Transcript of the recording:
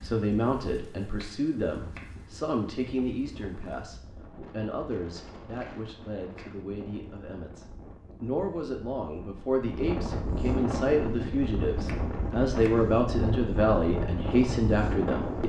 So they mounted and pursued them, some taking the eastern pass, and others that which led to the Wadi of Emmets. Nor was it long before the apes came in sight of the fugitives, as they were about to enter the valley, and hastened after them.